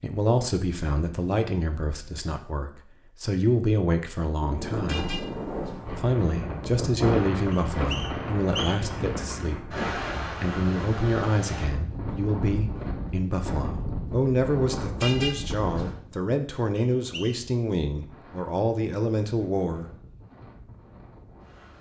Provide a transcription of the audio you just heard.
It will also be found that the light in your berth does not work, so you will be awake for a long time. Finally, just as you are leaving Buffalo, you will at last get to sleep, and when you open your eyes again, you will be in Buffalo. Oh, never was the thunder's jar, the red tornado's wasting wing, or all the elemental war